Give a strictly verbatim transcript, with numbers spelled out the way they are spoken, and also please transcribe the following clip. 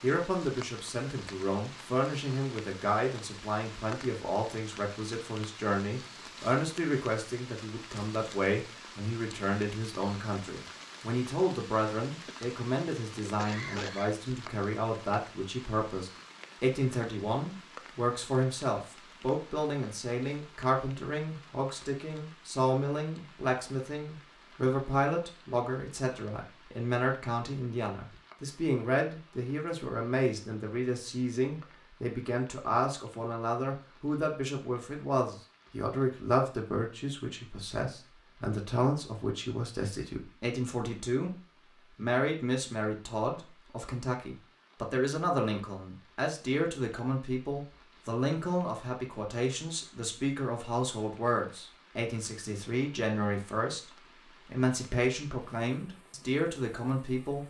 Hereupon the bishop sent him to Rome, furnishing him with a guide and supplying plenty of all things requisite for his journey, earnestly requesting that he would come that way when he returned into his own country. When he told the brethren, they commended his design and advised him to carry out that which he purposed. eighteen thirty-one. Works for himself. Boat building and sailing, carpentering, hog sticking, sawmilling, blacksmithing, river pilot, logger, et cetera in Menard County, Indiana. This being read, the hearers were amazed, and the readers ceasing, they began to ask of one another who that Bishop Wilfrid was. Theodoric loved the virtues which he possessed, and the talents of which he was destitute. eighteen forty-two. Married Miss Mary Todd of Kentucky. But there is another Lincoln, as dear to the common people, the Lincoln of happy quotations, the speaker of household words. eighteen sixty-three, January first. Emancipation proclaimed, dear to the common people,